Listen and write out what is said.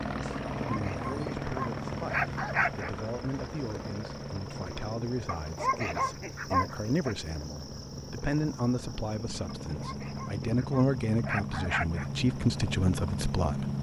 From the earliest period of life, the development of the organs in which vitality resides is, in a carnivorous animal, dependent on the supply of a substance, identical in organic composition with the chief constituents of its blood.